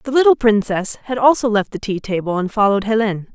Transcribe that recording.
The little princess had also left the tea table and followed Hélène.